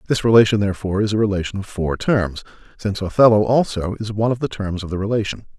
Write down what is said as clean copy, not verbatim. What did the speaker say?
This relation, therefore, is a relation of 4 terms, since Othello also is one of the terms of the relation.